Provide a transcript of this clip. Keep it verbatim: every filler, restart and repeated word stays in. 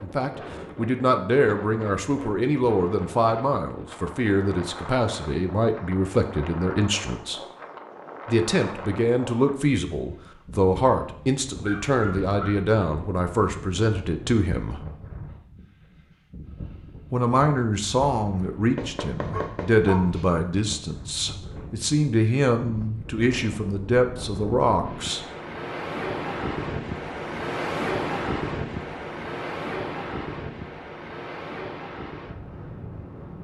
In fact, we did not dare bring our swooper any lower than five miles for fear that its capacity might be reflected in their instruments. The attempt began to look feasible, though Hart instantly turned the idea down when I first presented it to him. When a miner's song reached him, deadened by distance, it seemed to him to issue from the depths of the rocks.